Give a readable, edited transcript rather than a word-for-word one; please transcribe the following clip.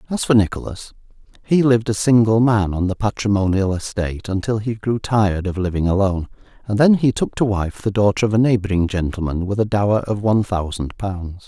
As for Nicholas, he lived a single man on the patrimonial estate until he grew tired of living alone, and then he took to wife the daughter of a neighbouring gentleman with a dower of £1,000.